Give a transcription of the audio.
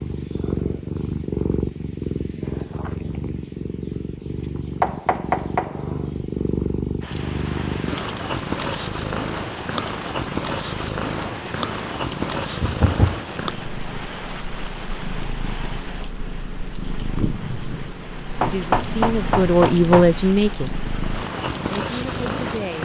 It is the scene of good or evil as you make it. Make it a day